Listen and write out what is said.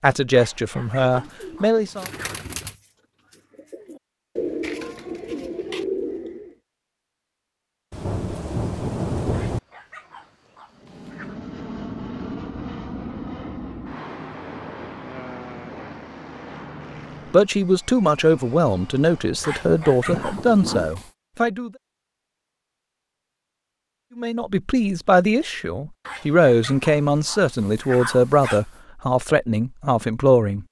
At a gesture from her, Melisande but she was too much overwhelmed to notice that her daughter had done so. If I do that, you may not be pleased by the issue. She rose and came uncertainly towards her brother, half threatening, half imploring.